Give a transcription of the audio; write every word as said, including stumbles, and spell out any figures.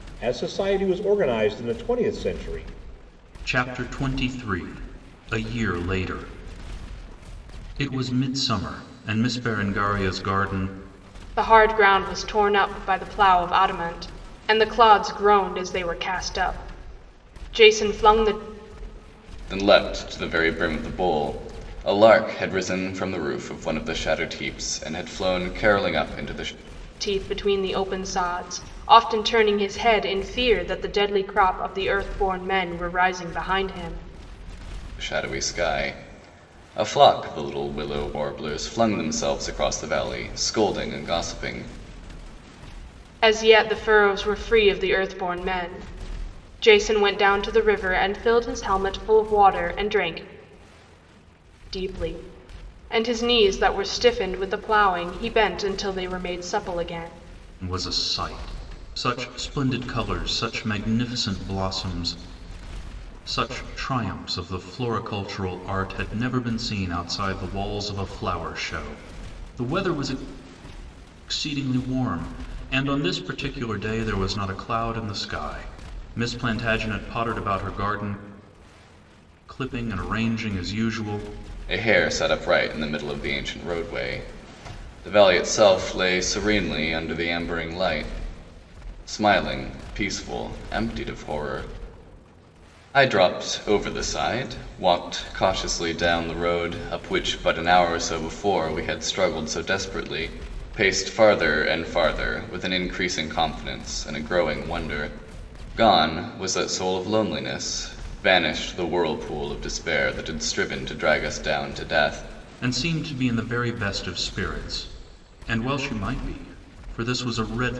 as society was organized in the twentieth century. Chapter twenty-three. A year later. It was midsummer, and Miss Berengaria's garden... The hard ground was torn up by the plow of adamant, and the clods groaned as they were cast up. Jason flung the... and leapt to the very brim of the bowl. A lark had risen from the roof of one of the shattered heaps, and had flown caroling up into the... Sh teeth between the open sods, often turning his head in fear that the deadly crop of the earth-born men were rising behind him. The shadowy sky. A flock of the little willow warblers flung themselves across the valley, scolding and gossiping. As yet the furrows were free of the earth-born men. Jason went down to the river and filled his helmet full of water and drank deeply, and his knees that were stiffened with the plowing he bent until they were made supple again. It was a sight. Such splendid colors, such magnificent blossoms, such triumphs of the floricultural art had never been seen outside the walls of a flower show. The weather was exceedingly warm, and on this particular day there was not a cloud in the sky. Miss Plantagenet pottered about her garden, clipping and arranging as usual. A hare sat upright in the middle of the ancient roadway. The valley itself lay serenely under the ambering light, smiling, peaceful, emptied of horror. I dropped over the side, walked cautiously down the road up which but an hour or so before we had struggled so desperately, paced farther and farther with an increasing confidence and a growing wonder. Gone was that soul of loneliness, vanished the whirlpool of despair that had striven to drag us down to death, and seemed to be in the very best of spirits. And well she might be, for this was a red